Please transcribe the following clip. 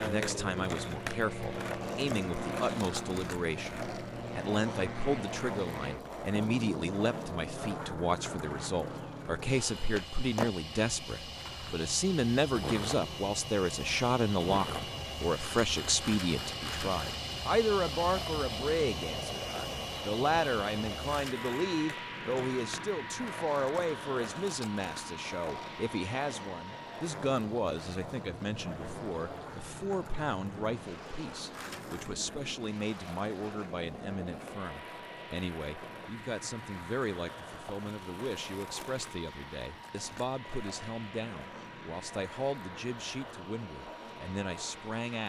Next time I was more careful, aiming with the utmost deliberation. At length I pulled the trigger line and immediately leapt to my feet to watch for the result. Our case appeared pretty nearly desperate, but a seaman never gives up whilst there is a shot in the locker or a fresh expedient to be tried. Either a bark or a brig, answered I. The latter I am inclined to believe, though he is still too far away for his mizzenmast to show, if he has one. This gun was, as I think I've mentioned before, a 4-pound rifled piece, which was specially made to my order by an eminent firm. Anyway, you've got something very like the fulfillment of the wish you expressed the other day. This Bob put his helm down, whilst I hauled the jib sheet to windward, and then I sprang aft.